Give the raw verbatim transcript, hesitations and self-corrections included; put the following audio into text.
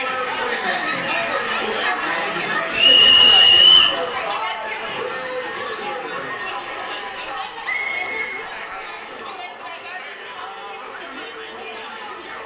(no speech)